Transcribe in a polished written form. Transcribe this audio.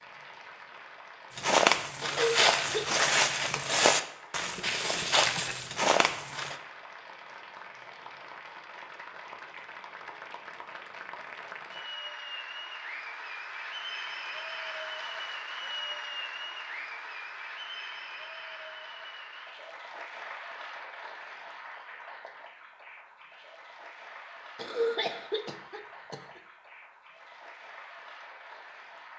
(no speech)